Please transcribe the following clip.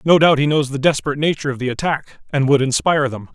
No doubt he knows the desperate nature of the attack, and would inspire them.